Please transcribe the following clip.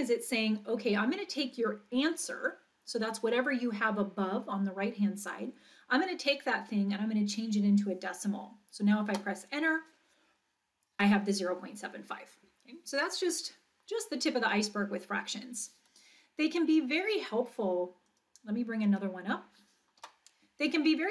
is it's saying, okay, I'm going to take your answer, so that's whatever you have above on the right-hand side. I'm going to take that thing and I'm going to change it into a decimal. So now if I press enter, I have the 0.75. Okay? So that's just the tip of the iceberg with fractions. They can be very helpful. Let me bring another one up. They can be very